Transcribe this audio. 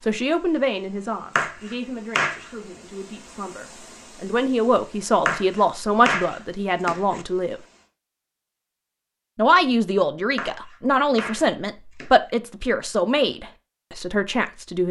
So she opened a vein in his arm, and gave him a drink to throw him into a deep slumber. And when he awoke, he saw that he had lost so much blood that he had not long to live. Now I use the old Eureka, not only for sentiment, but it's the purest so made. At her chance to do